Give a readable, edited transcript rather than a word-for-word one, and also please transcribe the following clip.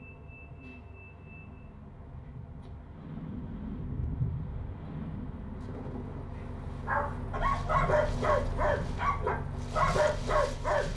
(no speech)